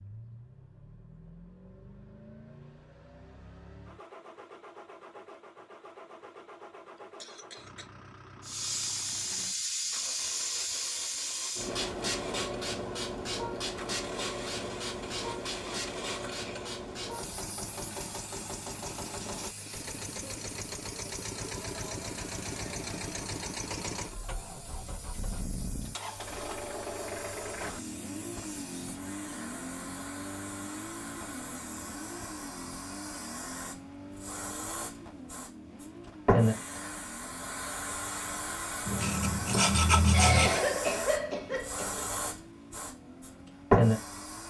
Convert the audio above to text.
(no speech)